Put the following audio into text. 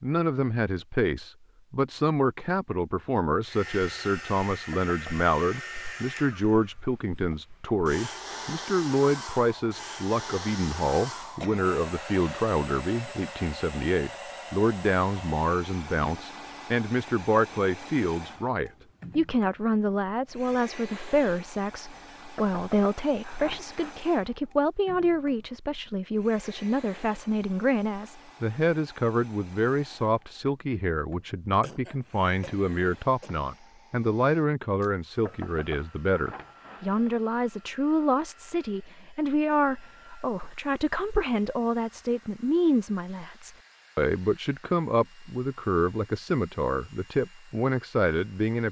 None of them had his pace, but some were capital performers, such as Sir Thomas Leonard's Mallard, Mr. George Pilkington's Tory, Mr. Lloyd Price's Luck of Edenhall, winner of the Field Trial Derby, 1878, Lord Downe's Mars and Bounce, and Mr. Barclay Field's Riot. You cannot run the lads, while as for the fairer sex, well, they'll take precious good care to keep well beyond your reach, especially if you wear such another fascinating grin as... The head is covered with very soft, silky hair, which should not be confined to a mere top-knot, and the lighter in color and silkier it is, the better. Yonder lies a true lost city, and we are... Oh, try to comprehend all that statement means, my lads. But should come up with a curve like a scimitar, the tip, when excited, being in a